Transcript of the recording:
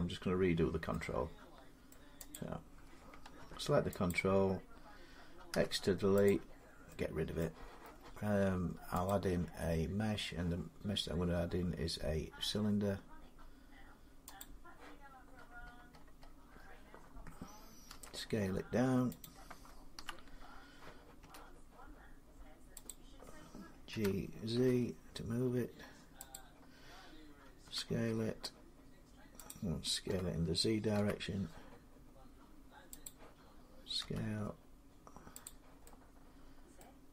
I'm just going to redo the control. So select the control, X to delete, get rid of it. I'll add in a mesh, and the mesh that I'm going to add in is a cylinder. Scale it down. GZ to move it. Scale it. Scale it in the Z direction. Scale.